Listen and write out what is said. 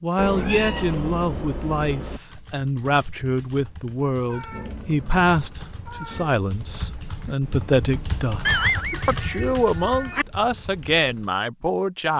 While yet in love with life and raptured with the world, he passed to silence and pathetic dust. Not you amongst us again, my poor child!